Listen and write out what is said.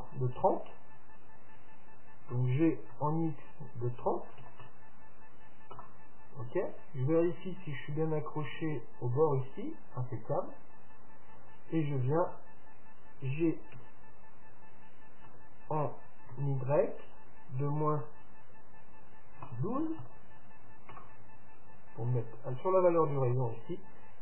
de 30. Donc G en X de 30. Ok. Je vérifie si je suis bien accroché au bord ici. Impeccable. Et je viens G en Y de moins 12 pour mettre sur la valeur du rayon ici.